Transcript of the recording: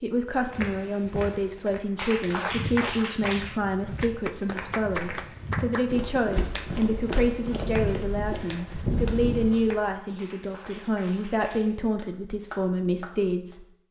It was customary on board these floating prisons to keep each man's crime a secret from his fellows, so that if he chose, and the caprice of his jailers allowed him, he could lead a new life in his adopted home without being taunted with his former misdeeds.